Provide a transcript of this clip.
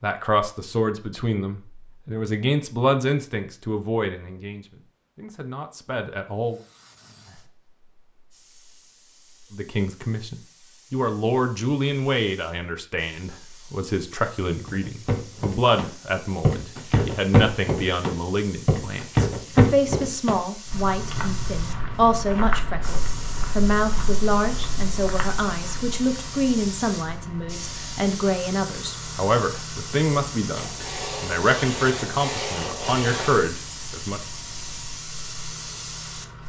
That crossed the swords between them, and it was against Blood's instincts to avoid an engagement. Things had not sped at all. The King's commission. "You are Lord Julian Wade, I understand," was his truculent greeting. For Blood, at the moment, he had nothing beyond a malignant glance. Her face was small, white, and thin, also much freckled. Her mouth was large, and so were her eyes, which looked green in some lights and moods, and gray in others. "However, the thing must be done, and I reckon for its accomplishment upon your courage as much."